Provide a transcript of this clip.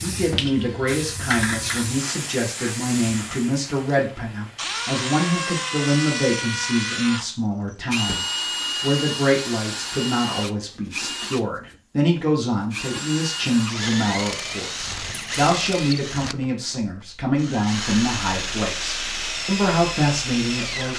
He did me the greatest kindness when he suggested my name to Mr. Redpath as one who could fill in the vacancies in a smaller town, where the great lights could not always be secured. Then he goes on, taking his change as a matter of course. Thou shalt meet a company of singers coming down from the high place. Remember how fascinating it was